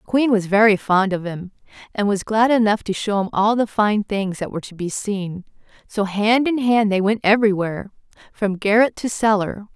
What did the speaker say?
Queen was very fond of him and was glad enough to show him all the fine things that were to be seen. So hand in hand they went everywhere, from garret to cellar,